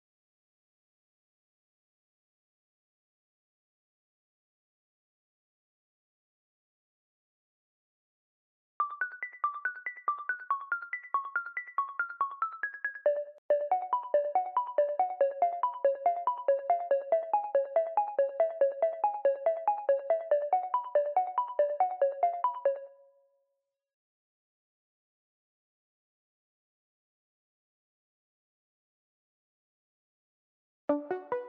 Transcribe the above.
(no speech)